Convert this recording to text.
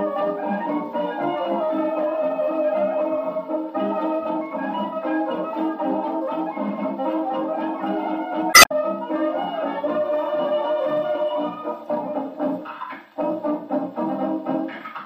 (no speech)